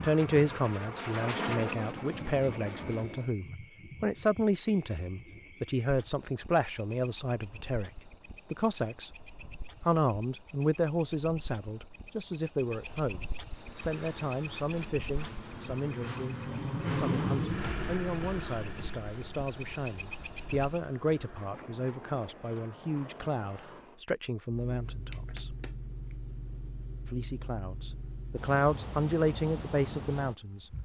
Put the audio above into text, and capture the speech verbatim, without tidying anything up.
Turning to his comrades, he managed to make out which pair of legs belonged to whom, when it suddenly seemed to him that he heard something splash on the other side of the Terek. The Cossacks, unarmed and with their horses unsaddled, just as if they were at home, spent their time some in fishing, some in drinking, some in hunting. Only on one side of the sky the stars were shining, the other and greater part was overcast by one huge cloud stretching from the mountain tops. Fleecy clouds. The clouds, undulating at the base of the mountains,